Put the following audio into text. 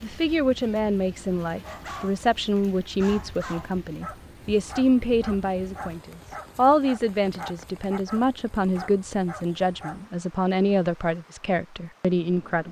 The figure which a man makes in life, the reception which he meets with in company, the esteem paid him by his acquaintance, all these advantages depend as much upon his good sense and judgment as upon any other part of his character. Pretty incredible.